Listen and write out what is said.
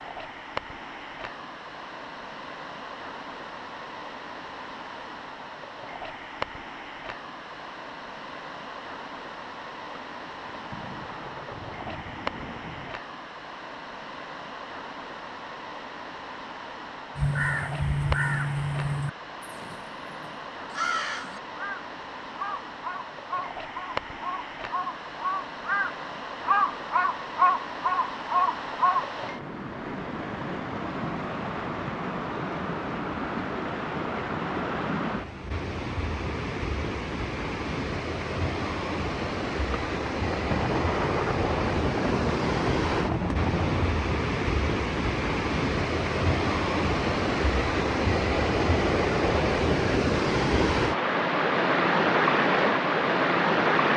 (no speech)